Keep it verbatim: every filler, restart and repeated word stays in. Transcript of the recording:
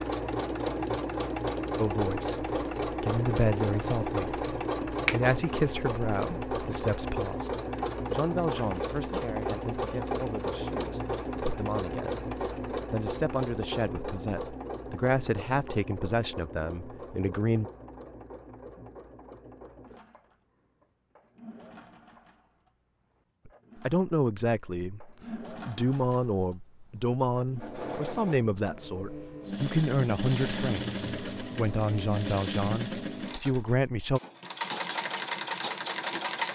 low voice, getting to bed very softly. And as he kissed her brow, the steps paused. Jean Valjean's first care had been to get hold of his shoes and put them on again, then to step under the shed with Cosette. The grass had half taken possession of them, and a green I don't know exactly, Dumont or Domon, or some name of that sort. You can earn a hundred francs, went on Jean Valjean, if you will grant me shelter.